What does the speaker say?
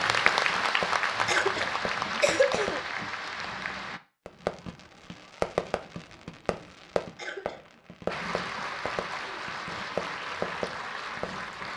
(no speech)